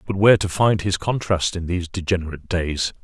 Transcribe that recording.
But where to find his contrast in these degenerate days?